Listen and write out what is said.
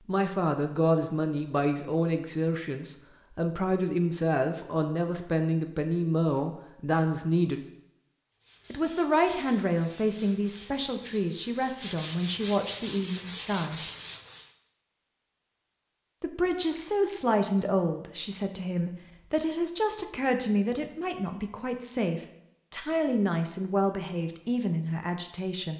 My father got his money by his own exertions and prided himself on never spending a penny more than is needed. It was the right handrail facing these special trees she rested on when she watched the evening sky. "The bridge is so slight and old," she said to him, "that it has just occurred to me that it might not be quite safe, entirely nice and well behaved even in her agitation.